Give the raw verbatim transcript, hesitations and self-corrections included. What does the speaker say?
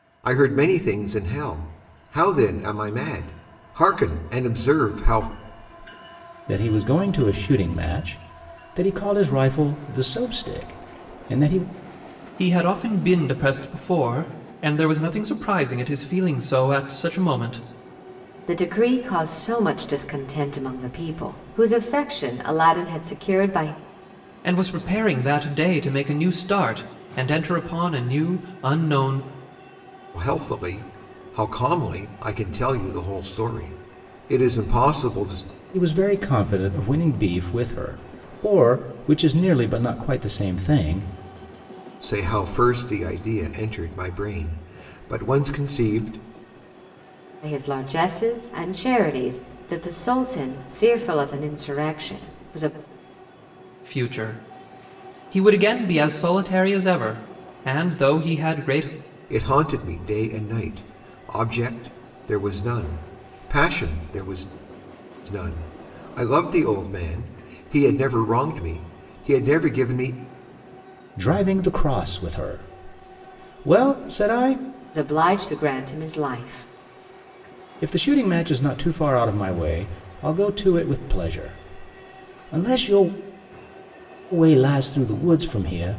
I heard many things in hell. How then am I mad? Hearken and observe how... That he was going to a shooting match, that he called his rifle the soap stick, and that he... He had often been depressed before, and there was nothing surprising at his feeling so at such a moment. The decree caused so much discontent among the people, whose affection Aladdin had secured by... and was preparing that day to make a new start, and enter upon a new, unknown... How healthily, how calmly I can tell you the whole story. It is impossible to... He was very confident of winning beef with her, or, which is nearly but not quite the same thing, say how first the idea entered my brain, but once conceived, by his largesses and charities, that the Sultan, fearful of an insurrection, was a future. He would again be as solitary as ever, and though he had great... It haunted me day and night. Object, there was none. Passion, there was none. I loved the old man. He had never wronged me. He had never given me... Driving the cross with her. Well, said I, was obliged to grant him his life. If the shooting match is not too far out of my way, I'll go to it with pleasure. Unless your way lies through the woods from here,